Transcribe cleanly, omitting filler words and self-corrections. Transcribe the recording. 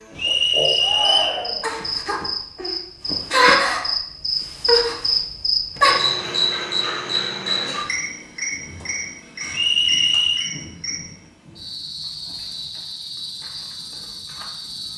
(no speech)